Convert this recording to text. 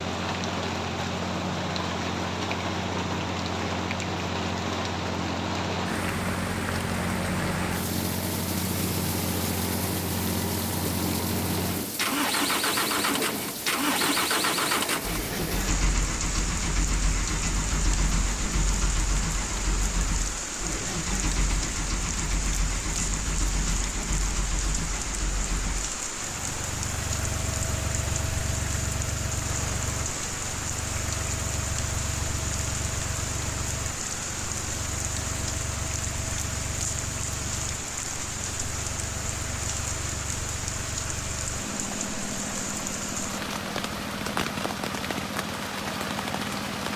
(no speech)